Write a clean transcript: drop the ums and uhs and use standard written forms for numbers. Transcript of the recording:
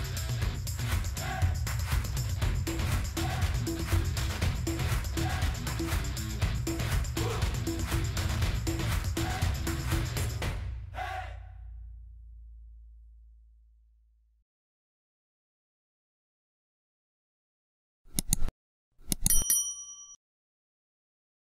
(no speech)